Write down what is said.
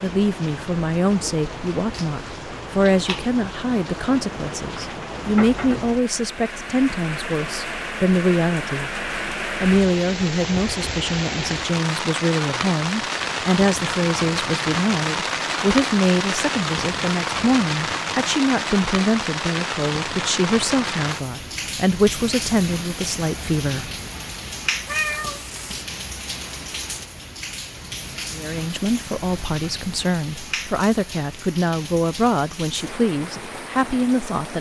Believe me, for my own sake, you ought not, for as you cannot hide the consequences, you make me always suspect 10 times worse than the reality. Amelia, who had no suspicion that Mrs. James was really at home, and as the phrase is, was denied, would have made a second visit the next morning, had she not been prevented by a cold which she herself now got, and which was attended with a slight fever. The arrangement for all parties concerned, for either cat could now go abroad when she pleased, happy in the thought that